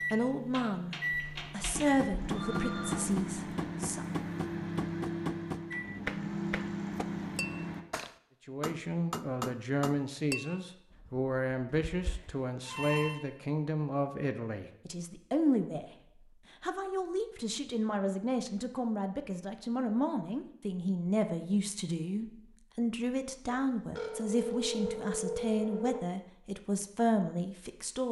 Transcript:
An old man, a servant of the princess's son. Situation of the German Caesars, who were ambitious to enslave the kingdom of Italy. It is the only way. Have I your leave to shoot in my resignation to Comrade Bickersdyke tomorrow morning? Thing he never used to do, and drew it downwards as if wishing to ascertain whether it was firmly fixed.